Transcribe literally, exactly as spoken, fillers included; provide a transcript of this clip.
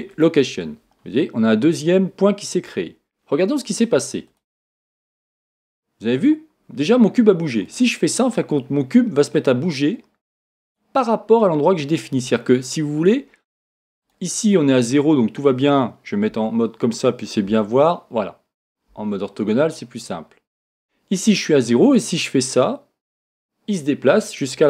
location. Vous voyez, on a un deuxième point qui s'est créé. Regardons ce qui s'est passé. Vous avez vu? Déjà, mon cube a bougé. Si je fais ça, en fin de compte, mon cube va se mettre à bouger par rapport à l'endroit que j'ai défini. C'est-à-dire que, si vous voulez, ici, on est à zéro, donc tout va bien. Je vais mettre en mode comme ça, puis c'est bien voir. Voilà. En mode orthogonal, c'est plus simple. Ici, je suis à zéro, et si je fais ça, il se déplace jusqu'à